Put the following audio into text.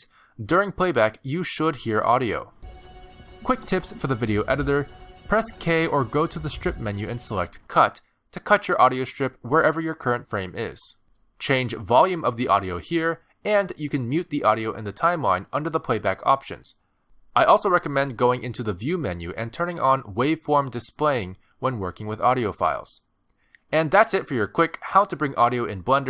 During playback, you should hear audio. Quick tips for the video editor: press K or go to the strip menu and select Cut to cut your audio strip wherever your current frame is. Change volume of the audio here, and you can mute the audio in the timeline under the playback options. I also recommend going into the View menu and turning on Waveform Displaying when working with audio files. And that's it for your quick how to bring audio in Blender